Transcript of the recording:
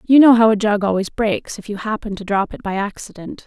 You know how a jug always breaks if you happen to drop it by accident.